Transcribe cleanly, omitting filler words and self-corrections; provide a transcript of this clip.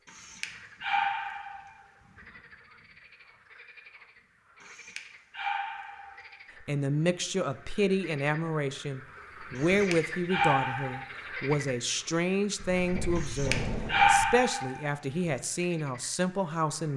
And the mixture of pity and admiration wherewith he regarded her was a strange thing to observe, especially after he had seen our simple house in